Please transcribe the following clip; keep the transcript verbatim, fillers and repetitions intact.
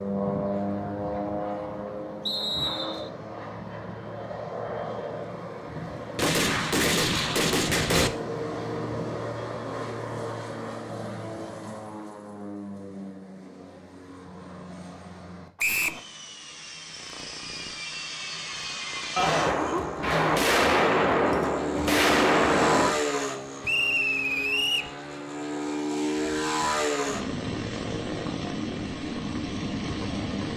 (no speech)